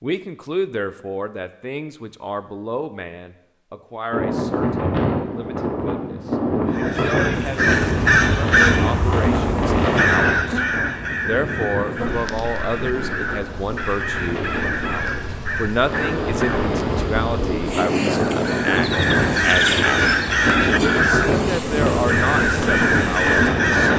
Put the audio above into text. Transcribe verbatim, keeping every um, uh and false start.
We conclude, therefore, that things which are below man acquire a certain limited goodness, until they have ceased from the operations of others. Therefore, above all others it has one virtue or power. For nothing is in potentiality by reason of an act as power. It would seem that there are not several powers in the soul.